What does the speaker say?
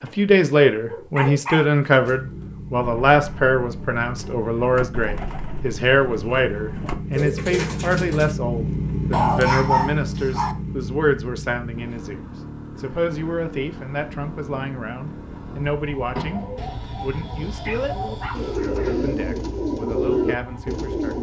A few days later, when he stood uncovered while the last prayer was pronounced over Laura's grave, his hair was whiter, and his face hardly less old than the venerable minister's whose words were sounding in his ears. "Suppose you were a thief and that trunk was lying around and nobody watching, wouldn't you steal it?" Open Deck with a little cabin super shark.